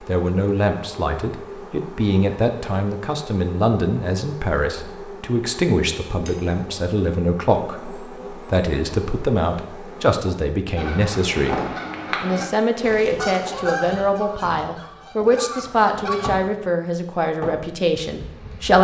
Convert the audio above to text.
There were no lamps lighted, it being at that time the custom in London, as in Paris, to extinguish the public lamps at 11 o'clock. That is, to put them out just as they became necessary. In the cemetery attached to a venerable pile, for which the spot to which I refer has acquired a reputation.